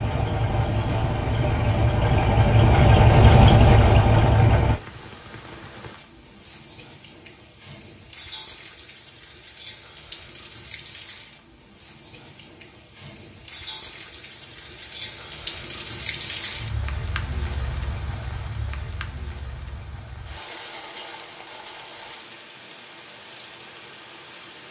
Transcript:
(no speech)